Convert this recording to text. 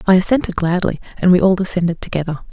I assented gladly, and we all descended together.